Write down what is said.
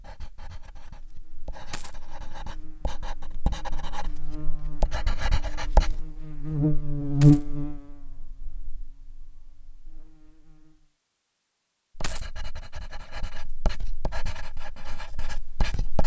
(no speech)